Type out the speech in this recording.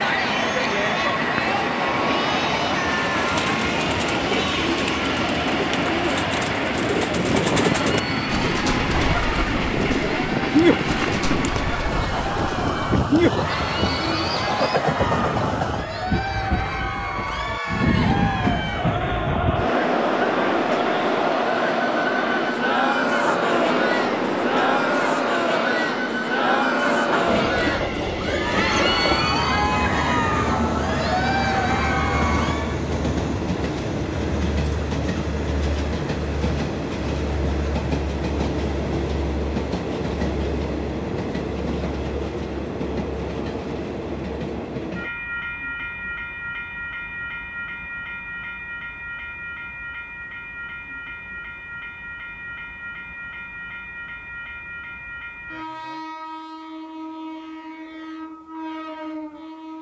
(no speech)